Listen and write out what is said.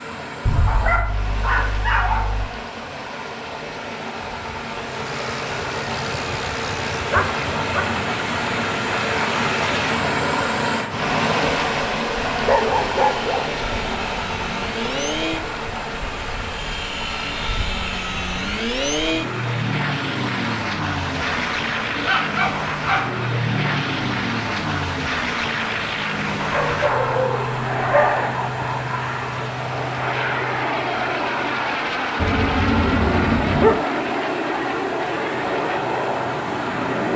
(no speech)